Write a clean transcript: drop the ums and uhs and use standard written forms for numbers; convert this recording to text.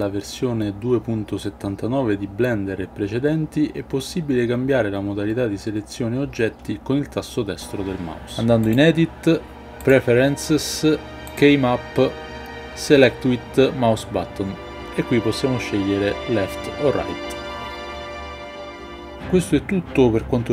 La versione 2.79 di Blender e precedenti è possibile cambiare la modalità di selezione oggetti con il tasto destro del mouse. Andando in Edit, Preferences, Keymap, Select with Mouse Button e qui possiamo scegliere Left o Right. Questo è tutto per quanto